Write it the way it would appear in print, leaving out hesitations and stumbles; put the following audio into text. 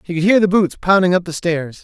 He could hear the boots pounding up the stairs.